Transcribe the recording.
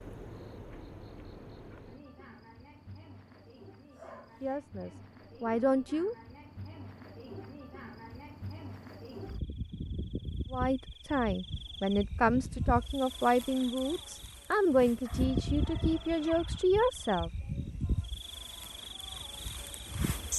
Fierceness. Why don't you? White tie. When it comes to talking of wiping boots, I'm going to teach you to keep your jokes to yourself.